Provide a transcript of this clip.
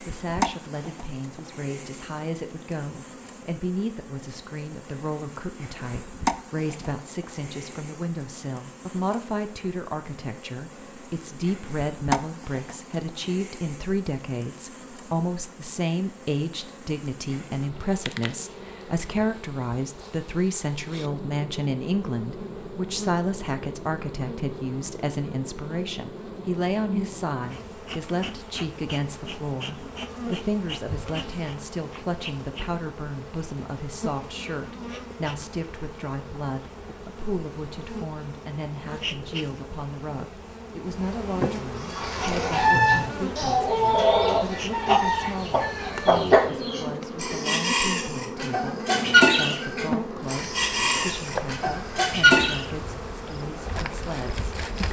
The sash of leaded panes was raised as high as it would go, and beneath it was a screen of the roller curtain type, raised about 6 inches from the window sill. Of modified Tudor architecture, its deep red mellowed bricks had achieved in 3 decades almost the same aged dignity and impressiveness as characterized the 3-century-old mansion in England which Silas Hackett's architect had used as an inspiration. He lay on his side, his left cheek against the floor, the fingers of his left hand still clutching the powder-burned bosom of his soft shirt, now stiffed with dry blood, a pool of which had formed and then half congealed upon the rug. It was not a large room, 12 by 14 feet possibly, but it looked even smaller, crowded as it was with the long ping-pong table, beside the golf clubs, fishing tackle, tennis rackets, skis, and sleds.